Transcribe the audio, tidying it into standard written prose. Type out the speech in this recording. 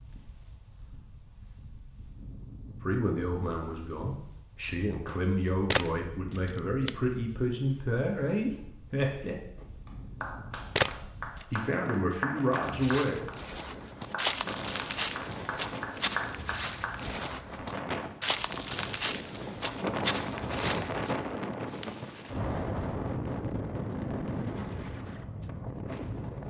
Free when the old man was gone. She and Clym the old boy would make a very pretty pigeon pair, eh? He found them a few rods away.